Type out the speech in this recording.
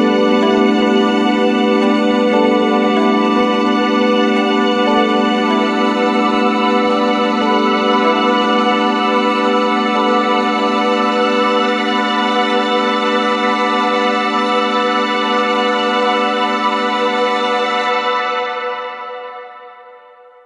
(no speech)